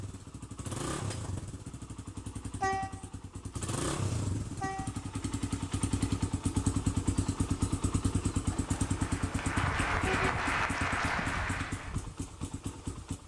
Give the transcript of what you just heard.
(no speech)